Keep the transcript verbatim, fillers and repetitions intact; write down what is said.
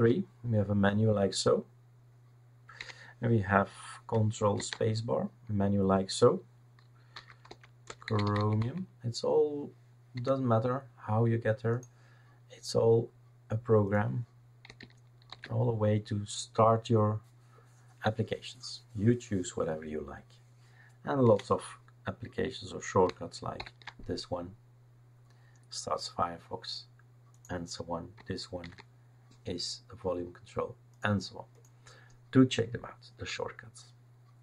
three, we have a menu like so. And we have Control Spacebar, menu like so. Chromium, it's all, doesn't matter how you get there, it's all a program, all a way to start your applications. You choose whatever you like. And lots of applications or shortcuts like this one, starts Firefox, and so on. This one is the volume control, and so on. Do check them out, the shortcuts.